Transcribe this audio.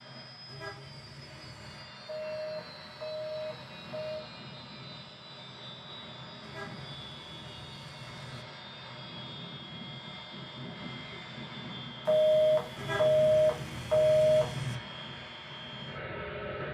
(no speech)